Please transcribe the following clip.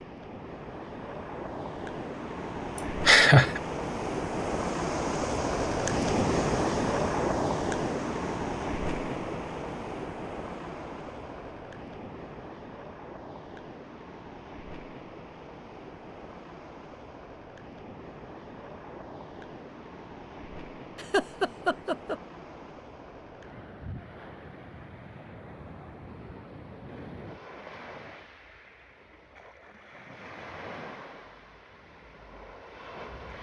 (no speech)